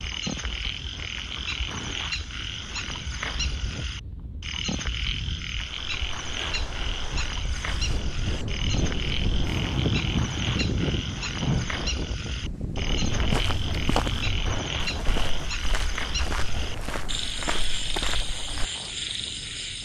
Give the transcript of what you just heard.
(no speech)